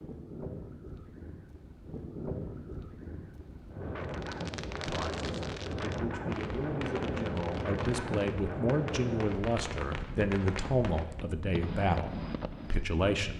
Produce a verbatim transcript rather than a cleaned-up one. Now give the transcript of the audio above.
Displayed with more genuine luster than in the tumult of a day of battle. Capitulation.